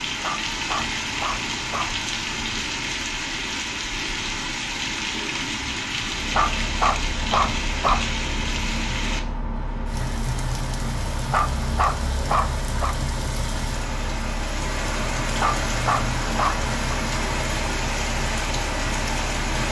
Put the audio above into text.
(no speech)